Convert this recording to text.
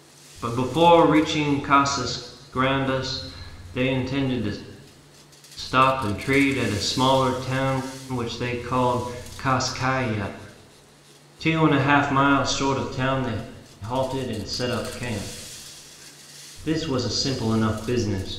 But before reaching Casas Grandes, they intended to stop and trade at a smaller town which they called Cascaya. 2.5 miles short of town, they halted and set up camp. This was a simple enough business.